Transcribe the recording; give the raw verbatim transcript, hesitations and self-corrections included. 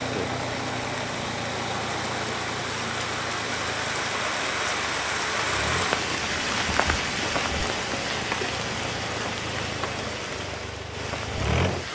(no speech)